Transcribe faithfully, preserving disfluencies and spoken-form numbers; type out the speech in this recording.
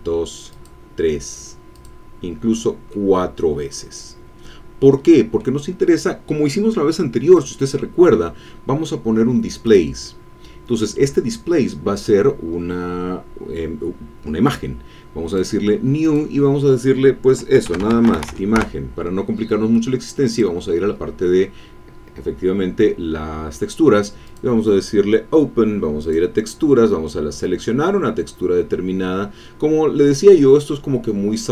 dos, tres, incluso cuatro veces. ¿Por qué? Porque nos interesa, como hicimos la vez anterior, si usted se recuerda, vamos a poner un displays. Entonces, este displays va a ser una, eh, una imagen. Vamos a decirle new y vamos a decirle, pues eso, nada más, imagen. Para no complicarnos mucho la existencia, vamos a ir a la parte de, efectivamente, las texturas. Y vamos a decirle open, vamos a ir a texturas, vamos a seleccionar una textura determinada. Como le decía yo, esto es como que muy